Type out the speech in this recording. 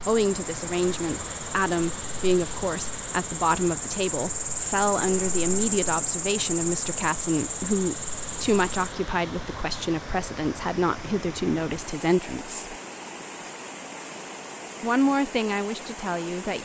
Owing to this arrangement, Adam, being of course at the bottom of the table, fell under the immediate observation of Mr. Casson, who, too much occupied with the question of precedence, had not hitherto noticed his entrance. One more thing I wish to tell you, that